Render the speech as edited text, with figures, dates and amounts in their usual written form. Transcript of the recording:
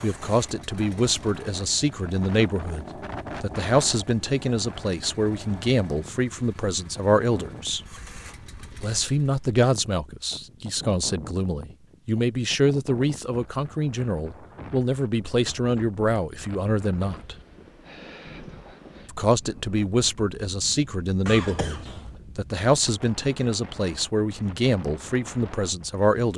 We have caused it to be whispered as a secret in the neighborhood that the house has been taken as a place where we can gamble free from the presence of our elders. Blaspheme not the gods, Malchus, Giscon said gloomily. You may be sure that the wreath of a conquering general will never be placed around your brow if you honor them not. We've caused it to be whispered as a secret in the neighborhood that the house has been taken as a place where we can gamble free from the presence of our elders.